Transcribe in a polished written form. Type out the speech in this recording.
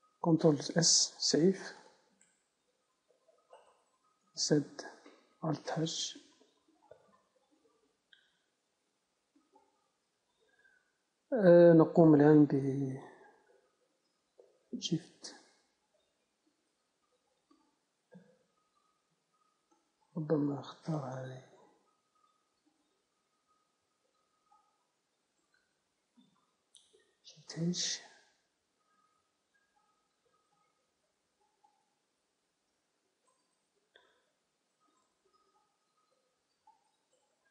Ctrl S save, Z Alt H, نقوم الآن ب Shift، ربما اختار هذه، Shift H،